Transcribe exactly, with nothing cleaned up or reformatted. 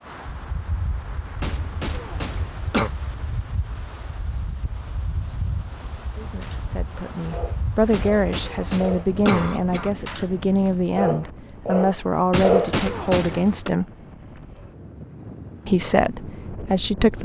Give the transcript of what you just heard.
Business, said Putney. Brother Garish has made a beginning, and I guess it's the beginning of the end, unless we're all ready to take hold against him, he said, as she took the